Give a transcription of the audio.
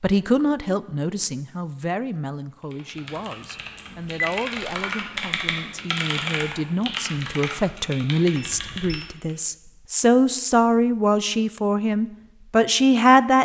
But he could not help noticing how very melancholy she was, and that all the elegant compliments he made her did not seem to affect her in the least. Agreed to this. So sorry was she for him, but she had that